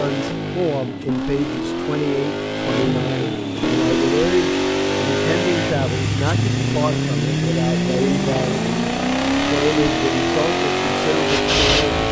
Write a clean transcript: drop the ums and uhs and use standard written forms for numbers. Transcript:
poem in pages 28, 29, and I would urge the intending travelers not to depart from it without laying down further the result of considerable prayer and